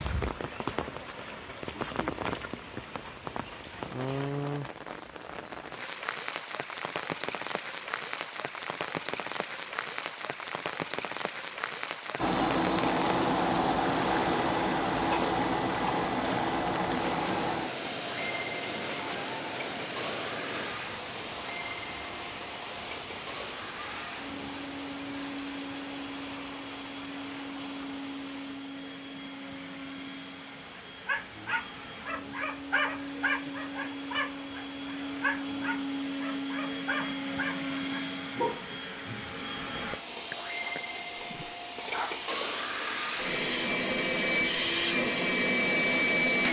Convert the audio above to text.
(no speech)